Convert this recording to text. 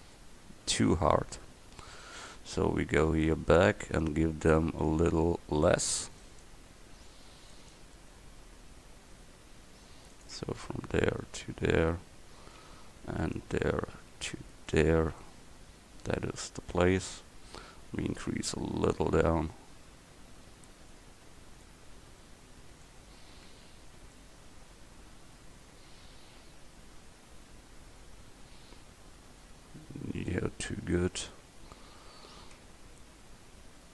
too hard. So we go here back and give them a little less. So from there to there and there to there, that is the place. We increase a little down. Yeah, too good.